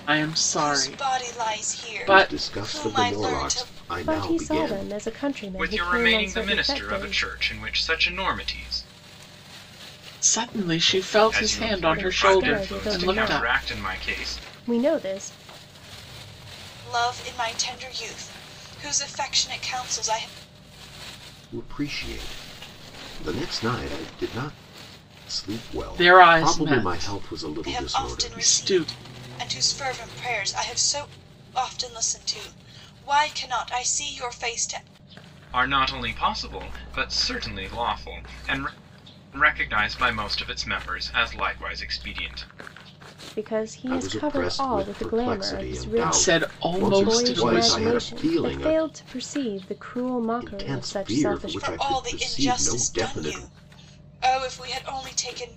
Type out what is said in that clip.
I am sorry. Whose body lies here? But disgust of the Morlocks, I now begin. Saw them as a countryman with your remaining the minister of a church in which such enormities. Suddenly she felt his hand on her shoulder and looked up. In my case. We know this. Love in my tender youth, whose affectionate counsels I have to appreciate. The next night I did not sleep well. Their eyes Probably met. My health was a little disordered. And whose fervent prayers I have so often listened to. Why cannot I see your face to are not only possible, but certainly lawful, and recognized by most of its members as likewise expedient. Because he has covered all with the glamour of his rich, said almost imagination, but failed to perceive the cruel mockery of such selfishness. For all the injustice done you. Oh, if we had only taken